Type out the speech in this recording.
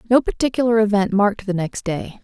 No particular event marked the next day.